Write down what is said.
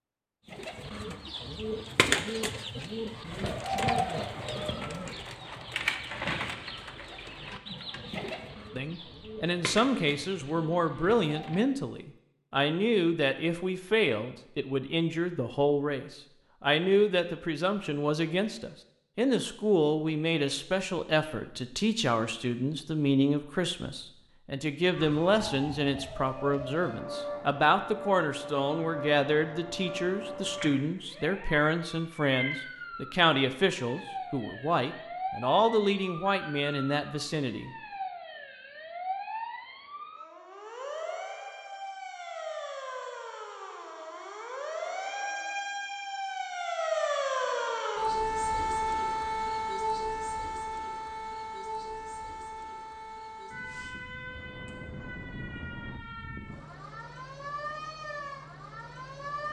And in some cases were more brilliant mentally. I knew that if we failed, it would injure the whole race. I knew that the presumption was against us. In the school, we made a special effort to teach our students the meaning of Christmas and to give them lessons in its proper observance. About the cornerstone were gathered the teachers, the students, their parents and friends, the county officials, who were white, and all the leading white men in that vicinity.